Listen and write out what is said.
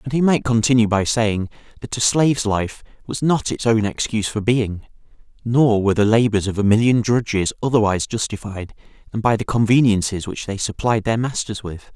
And he might continue by saying that a slave's life was not its own excuse for being, nor were the labours of 1,000,000 drudges otherwise justified than by the conveniences which they supplied their masters with.